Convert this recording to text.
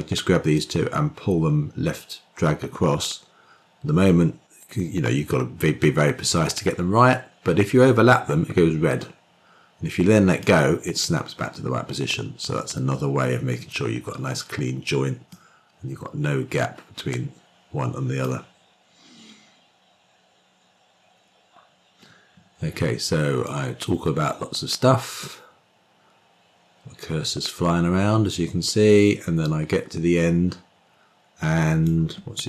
Just grab these two and pull them left drag across. At the moment, you know, you've got to be very precise to get them right, but if you overlap them, it goes red. And if you then let go, it snaps back to the right position. So that's another way of making sure you've got a nice clean joint and you've got no gap between one and the other. Okay, so I talk about lots of stuff. The cursor's flying around, as you can see, and then I get to the end, and what's